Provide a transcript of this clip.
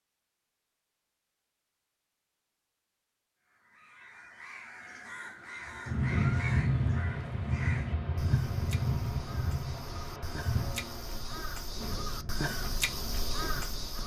(no speech)